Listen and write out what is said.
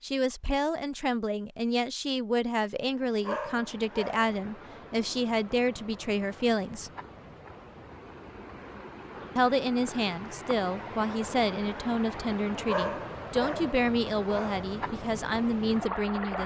She was pale and trembling, and yet she would have angrily contradicted Adam if she had dared to betray her feelings. He held it in his hand, still, while he said in a tone of tender entreaty, "Don't you bear me ill will, Hetty, because I'm the means of bringing you this